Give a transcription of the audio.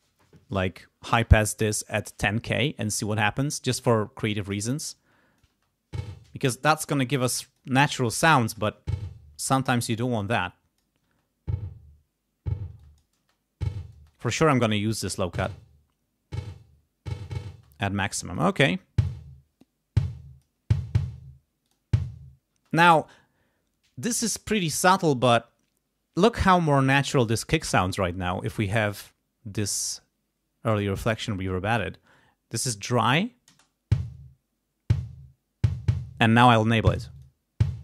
like high-pass this at 10K and see what happens, just for creative reasons. Because that's going to give us natural sounds, but sometimes you don't want that. For sure I'm going to use this low cut at maximum. Okay. Now, this is pretty subtle, but look how more natural this kick sounds right now if we have this early reflection reverb added. This is dry. And now I'll enable it.